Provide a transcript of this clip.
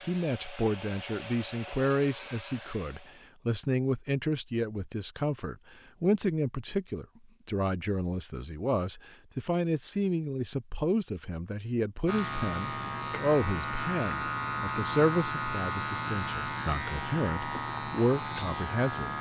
He met Boardventure these inquiries as he could, listening with interest yet with discomfort, wincing in particular, dry journalist as he was, to find it seemingly supposed of him that he had put his pen, at the service of private distinction, not coherent, were comprehensive.